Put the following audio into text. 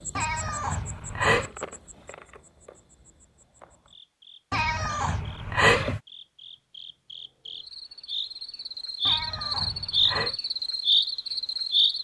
(no speech)